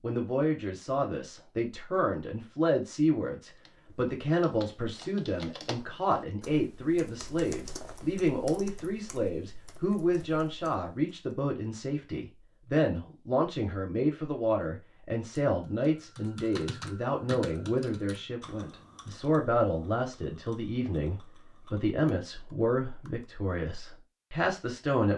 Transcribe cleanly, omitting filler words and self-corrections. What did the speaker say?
When the voyagers saw this, they turned and fled seawards, but the cannibals pursued them and caught and ate 3 of the slaves, leaving only 3 slaves who, with Janshah, reached the boat in safety. Then, launching her, made for the water, and sailed nights and days without knowing whither their ship went. The sore battle lasted till the evening, but the emmets were victorious. Cast the stone at